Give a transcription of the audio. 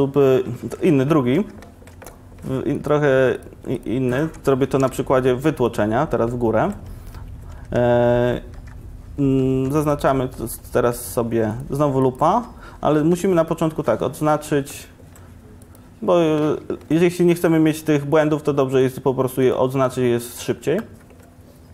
Inny, drugi, trochę inny, zrobię to na przykładzie wytłoczenia, teraz w górę. Zaznaczamy teraz sobie znowu lupa, ale musimy na początku tak odznaczyć, bo jeśli nie chcemy mieć tych błędów, to dobrze jest po prostu je odznaczyć, jest szybciej.